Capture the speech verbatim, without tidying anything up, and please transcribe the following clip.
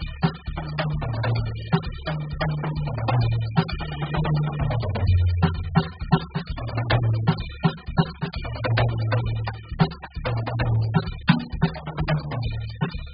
(no speech)